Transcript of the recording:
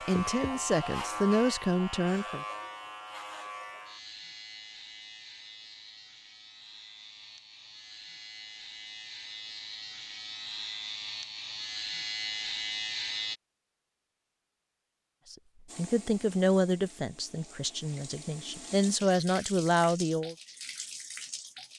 In 10 seconds, the nose cone turned from and could think of no other defense than Christian resignation. Then, so as not to allow the old